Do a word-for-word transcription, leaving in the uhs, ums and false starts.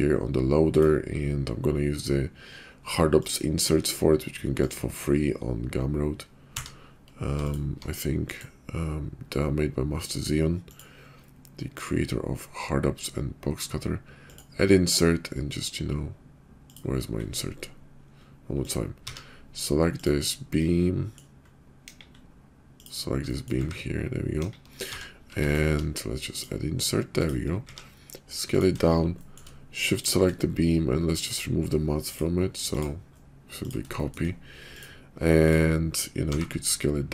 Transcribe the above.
here on the loader, and I'm gonna use the Hardops inserts for it, which you can get for free on Gumroad. Um, I think um, they are made by Master Xeon, the creator of Hardops and Boxcutter. Add insert and just, you know, where's my insert? One more time. Select this beam. Select this beam here. There we go. And let's just add insert. There we go. Scale it down. Shift select the beam and let's just remove the mud from it. So simply copy. And you know, you could scale it